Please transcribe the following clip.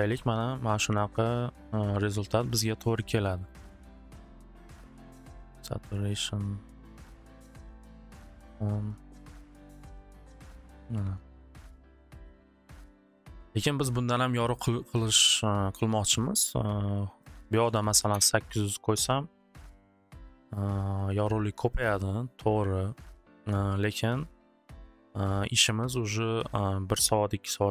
Mana shunaqa rezultat bizga to'g'ri keladi. Saturation on. Lekin biz bundan ham yorug' qilmoqchimiz. Bu yoqda masalan 800 qo'ysam yorug'lik ko'payadi, to'g'ri. Lekin ishimiz уже 1 soat 2 soat